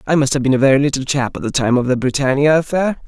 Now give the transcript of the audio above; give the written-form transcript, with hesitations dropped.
I must have been a very little chap at the time of the Britannia affair.